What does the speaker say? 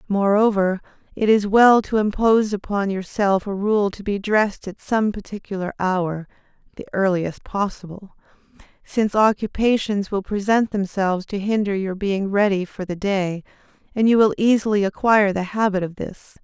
Moreover, it is well to impose upon yourself a rule to be dressed at some particular hour, the earliest possible, since occupations will present themselves to hinder your being ready for the day, and you will easily acquire the habit of this.